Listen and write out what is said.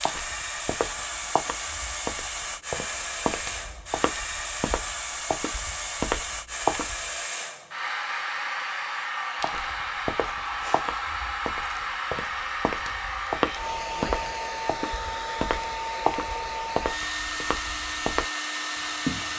(no speech)